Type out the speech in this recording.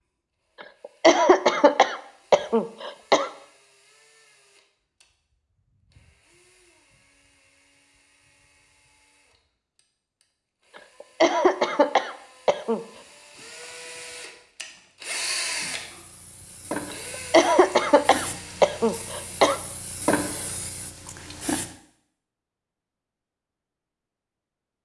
(no speech)